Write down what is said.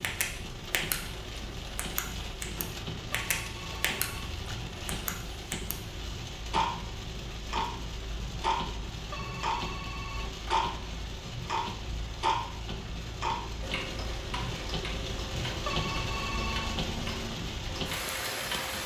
(no speech)